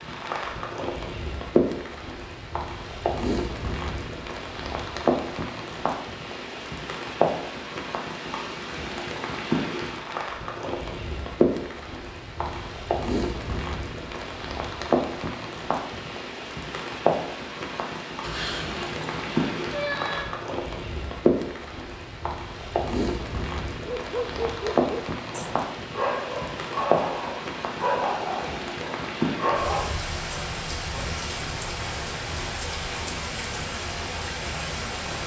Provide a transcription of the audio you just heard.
(no speech)